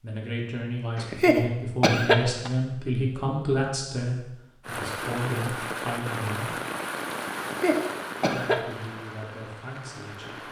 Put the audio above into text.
Then a great journey lies before the guest again, till he come to that step.